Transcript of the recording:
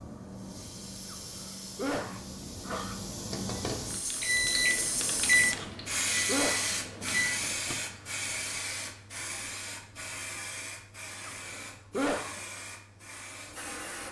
(no speech)